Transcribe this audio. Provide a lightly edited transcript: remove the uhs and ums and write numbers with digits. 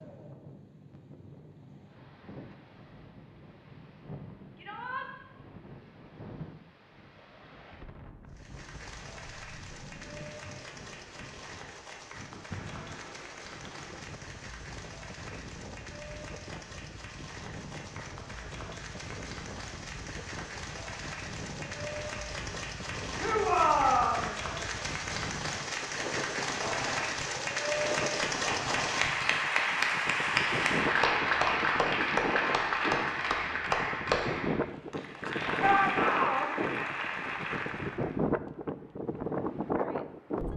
(no speech)